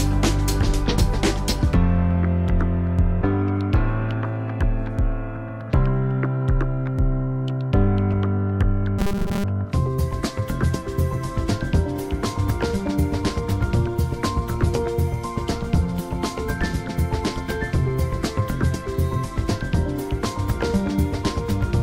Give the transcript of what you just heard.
(no speech)